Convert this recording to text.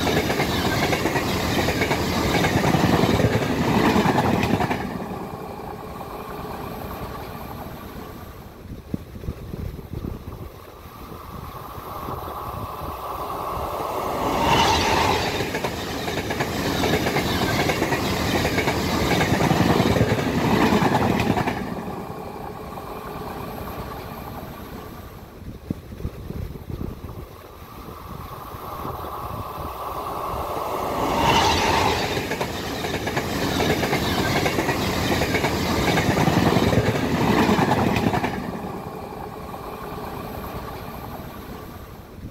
(no speech)